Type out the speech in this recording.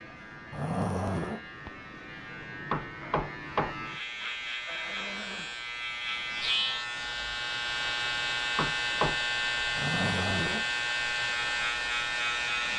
(no speech)